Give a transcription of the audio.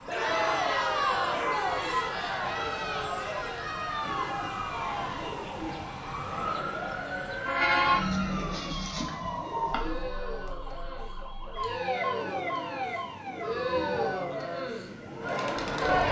(no speech)